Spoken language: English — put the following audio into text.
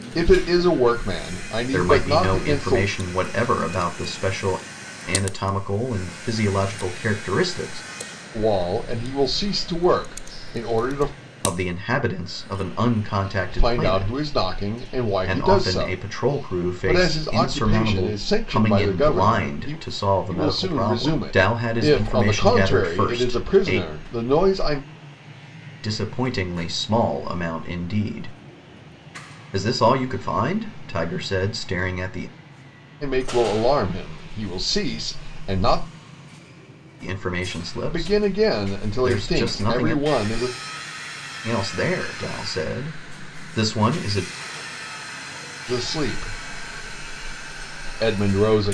If it is a Workman, I need... There might be no information whatever about the special anatomical and physiological characteristics wall, and he will cease to work in order to... of the inhabitants of an uncontacted planet. Find out who is knocking and why he does so. And often a patrol crew face insurmountable coming in blind to solve the medical problem. Dao had his information gathered first. It is a prisoner, the noise I'm... disappointingly small amount indeed. Is this all you could find? Tiger said, staring at the... make will alarm him. He will cease, and not... the information slips. Begin again until he thinks everyone is a... else there, Dao said. This one is asleep. Edmund rose